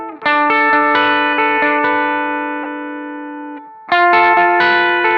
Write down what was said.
(no speech)